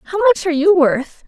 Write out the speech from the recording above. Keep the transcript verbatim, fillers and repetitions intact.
How much are you worth?